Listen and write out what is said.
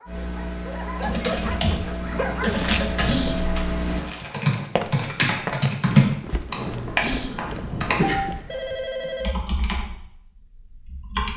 (no speech)